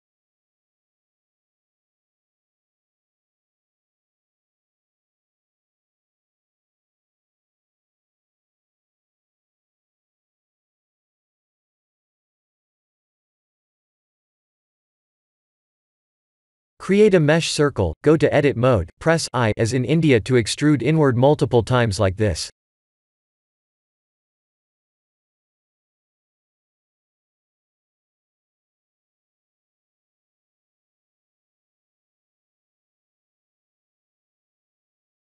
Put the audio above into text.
Create a mesh circle, go to Edit Mode, press I as in India to extrude inward multiple times like this.